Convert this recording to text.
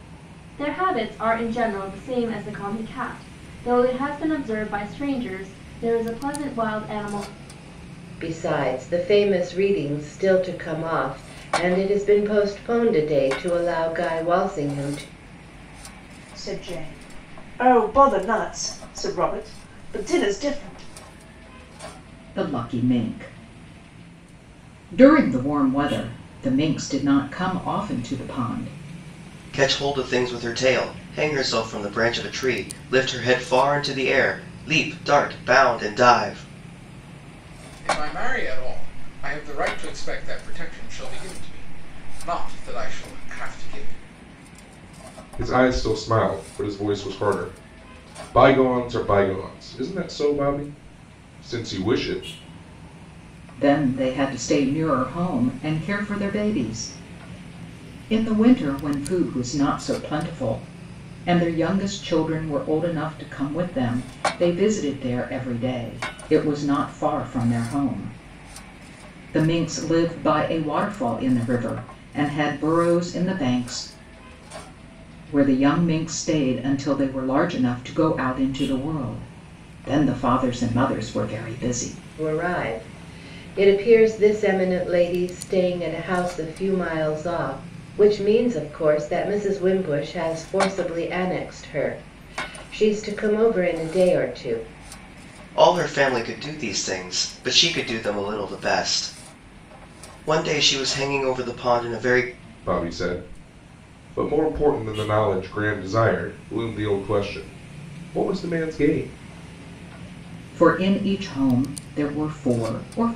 Their habits are in general the same as the common cat, though it has been observed by strangers there is a pleasant wild animal. Besides, the famous reading's still to come off, and it has been postponed a day to allow Guy Walsingham to... said Jane. Oh, bother nuts, said Robert, but dinner's different. The lucky mink. During the warm weather, the minks did not come often to the pond. Catch hold of things with her tail, hang herself from the branch of a tree, lift her head far into the air, leap, dart, bound, and dive. If I marry at all, I have the right to expect that protection shall be given to me, not that I shall have to give it. His eyes still smiled, but his voice was harder. Bygones are bygones. Isn't that so, Bobby? Since you wish it. Then they had to stay nearer home and care for their babies. In the winter, when food was not so plentiful, and their youngest children were old enough to come with them, they visited there every day. It was not far from their home. The minks lived by a waterfall in the river and had burrows in the banks where the young minks stayed until they were large enough to go out into the world. Then the fathers and mothers were very busy. To arrive. It appears this eminent lady is staying at a house a few miles off, which means, of course, that Mrs. Wimbush has forcibly annexed her. She's to come over in a day or two. All her family could do these things, but she could do them a little the best. One day she was hanging over the pond in a very... Bobby said. But more important than the knowledge Graham desired, loomed the old question. What was the man's game? For in each home there were 4 or